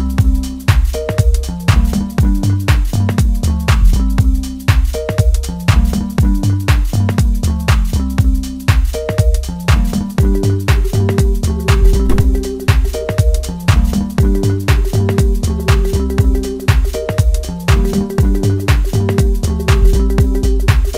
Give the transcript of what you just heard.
(no speech)